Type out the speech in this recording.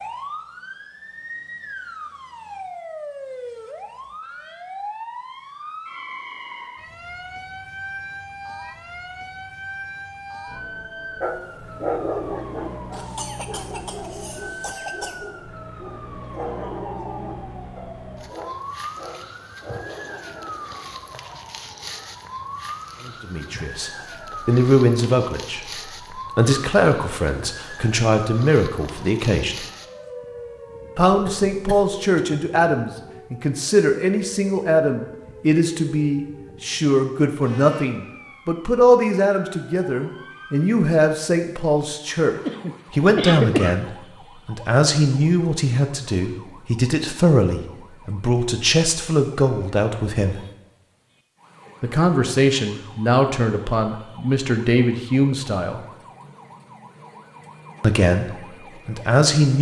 Demetrius in the ruins of Uglitch, and his clerical friends contrived a miracle for the occasion. Pound St. Paul's Church into atoms and consider any single atom. It is, to be sure, good for nothing. But put all these atoms together and you have St. Paul's Church. He went down again, and as he knew what he had to do, he did it thoroughly and brought a chest full of gold out with him. The conversation now turned upon Mr. David Hume's style. Again, and as he knew